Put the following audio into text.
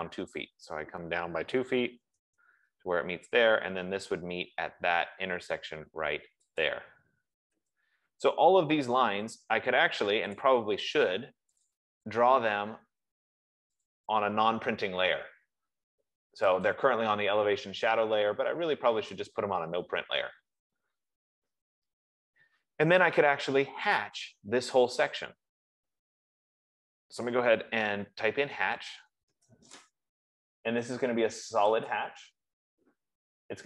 2 feet. So I come down by 2 feet to where it meets there, and then this would meet at that intersection right there. So all of these lines, I could actually, and probably should, draw them on a non-printing layer. So they're currently on the elevation shadow layer, but I really probably should just put them on a no print layer. And then I could actually hatch this whole section. So let me go ahead and type in hatch. And this is going to be a solid hatch.